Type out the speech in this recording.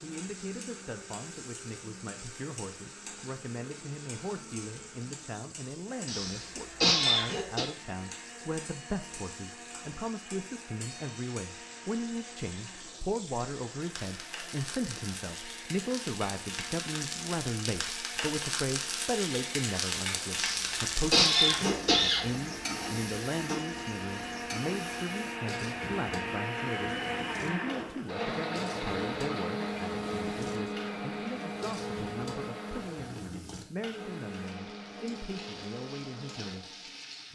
He indicated the stud farms at which Nicholas might procure horses, recommended to him a horse dealer in the town and a landowner 14 miles out of town who had the best horses, and promised to assist him in every way. When in exchange, poured water over his head and sentenced himself. Nicholas arrived at the company rather late, but with the phrase, better late than never understood. The posting stations, at inns, and in the landowner's smittery, made servants had been flattered by his neighbors, and here too at the governor's party there were, as in business, an inexhaustible number of pretty young women, married and unmarried, impatiently awaiting his notice.